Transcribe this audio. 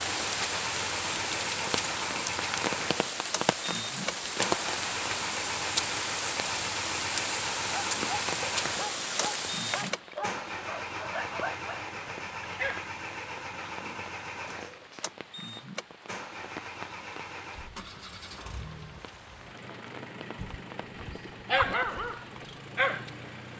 (no speech)